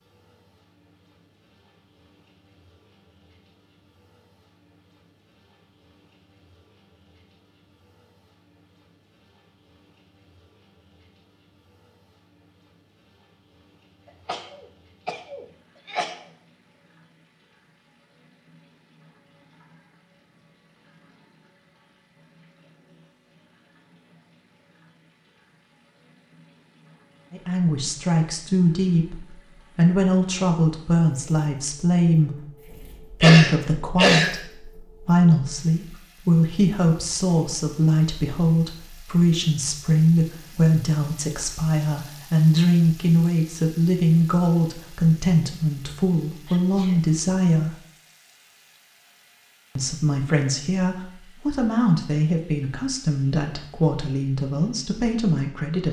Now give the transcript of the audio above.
Anguish strikes too deep, and when all troubled burns life's flame, think of the quiet, final sleep. Will he hope's source of light behold, fruition's spring, where doubts expire, and drink in waves of living gold, contentment full for long desire? Of my friends here, what amount they have been accustomed at quarterly intervals to pay to my credit